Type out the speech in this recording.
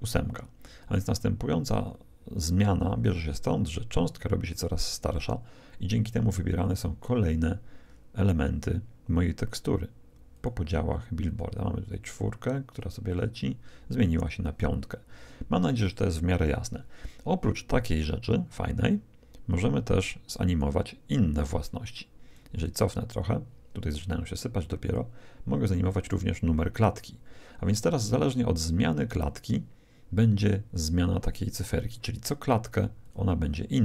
8. A więc następująca zmiana bierze się stąd, że cząstka robi się coraz starsza i dzięki temu wybierane są kolejne elementy mojej tekstury po podziałach billboarda. Mamy tutaj 4, która sobie leci, zmieniła się na 5. Mam nadzieję, że to jest w miarę jasne. Oprócz takiej rzeczy fajnej, możemy też zanimować inne własności. Jeżeli cofnę trochę, tutaj zaczynają się sypać dopiero, mogę zanimować również numer klatki. A więc teraz zależnie od zmiany klatki będzie zmiana takiej cyferki, czyli co klatkę ona będzie inna.